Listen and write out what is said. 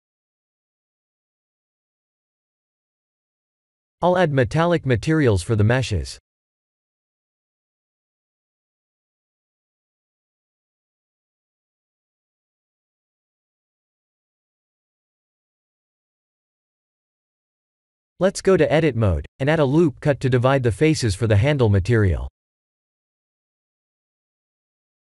I'll add metallic materials for the meshes. Let's go to edit mode, and add a loop cut to divide the faces for the handle material.